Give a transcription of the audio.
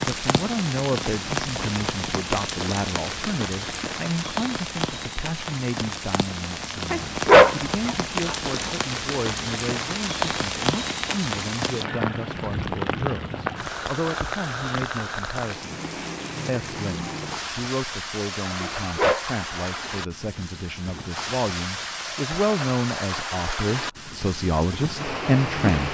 but from what I know of their disinclination to adopt the latter alternative, I am inclined to think that the passion may be dying out somewhere. He began to feel towards certain boys in a way very different and much keener than he had done thus far toward girls, although at the time he made no comparison. F. Lane, who wrote the foregoing account of tramp life for the second edition of this volume, was well known as author, sociologist, and tramp.